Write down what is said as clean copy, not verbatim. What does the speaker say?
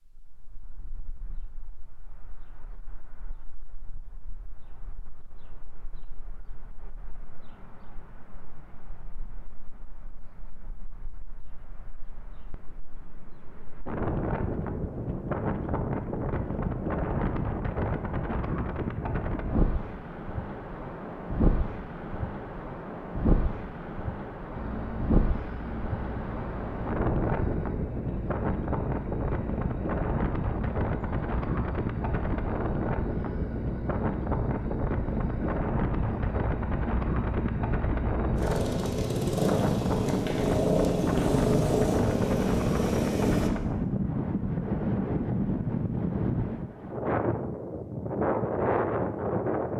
(no speech)